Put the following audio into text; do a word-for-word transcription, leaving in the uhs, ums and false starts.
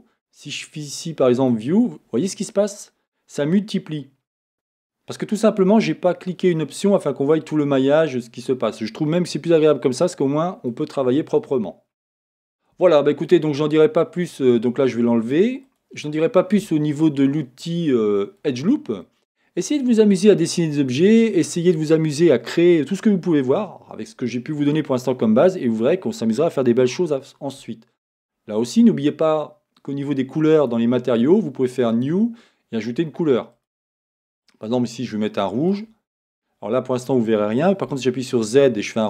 Si je fais ici par exemple View, vous voyez ce qui se passe? Ça multiplie. Parce que tout simplement, je n'ai pas cliqué une option afin qu'on voie tout le maillage, ce qui se passe. Je trouve même que c'est plus agréable comme ça, parce qu'au moins on peut travailler proprement. Voilà, bah écoutez, donc j'en dirai pas plus, euh, donc là je vais l'enlever. Je n'en dirai pas plus au niveau de l'outil euh, Edgeloop. Essayez de vous amuser à dessiner des objets, essayez de vous amuser à créer tout ce que vous pouvez voir, avec ce que j'ai pu vous donner pour l'instant comme base, et vous verrez qu'on s'amusera à faire des belles choses ensuite. Là aussi, n'oubliez pas qu'au niveau des couleurs dans les matériaux, vous pouvez faire New et ajouter une couleur. Par exemple, ici, je vais mettre un rouge. Alors là, pour l'instant, vous ne verrez rien. Par contre, si j'appuie sur Z et je fais un